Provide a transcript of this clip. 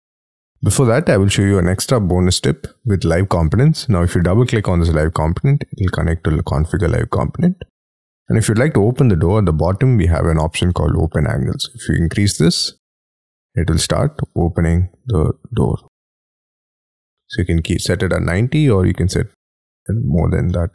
Before that, I will show you an extra bonus tip with live components. Now, if you double click on this live component, it will connect to the configure live component. And if you'd like to open the door at the bottom, we have an option called open angles. If you increase this, it will start opening the door. So you can set it at 90 or you can set it more than that.